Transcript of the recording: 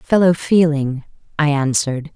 Fellow feeling, I answered.